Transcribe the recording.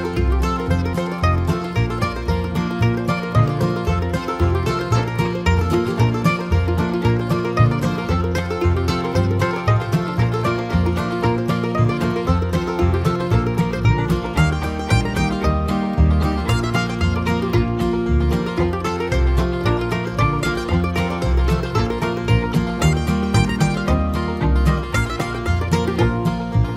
(no speech)